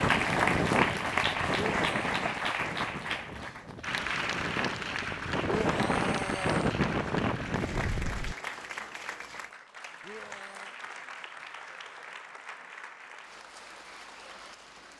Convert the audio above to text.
(no speech)